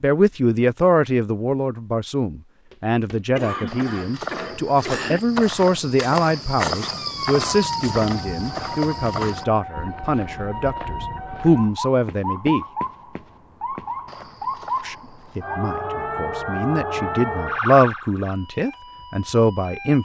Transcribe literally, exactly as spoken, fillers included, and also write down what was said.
bear with you the authority of the warlord of Barsoom and of the Jeddak of Helium to offer every resource of the Allied powers to assist Yuban Din to recover his daughter and punish her abductors, whomsoever they may be. It might, of course, mean that she did not love Kulan Tith, and so by inference